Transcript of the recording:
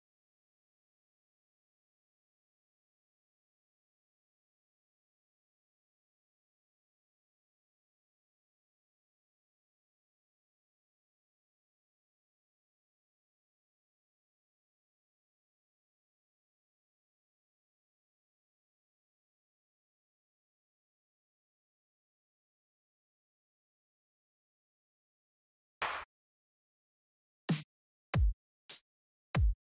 (no speech)